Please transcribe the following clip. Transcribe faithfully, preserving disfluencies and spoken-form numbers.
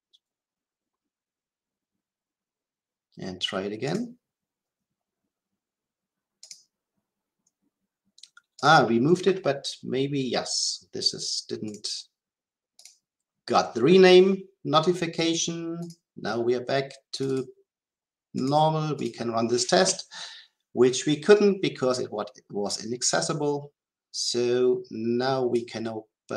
And try it again. Ah, we moved it, but maybe, yes, this is didn't got the rename notification. Now we are back to normal. We can run this test, which we couldn't because it was, it was inaccessible. So now we can open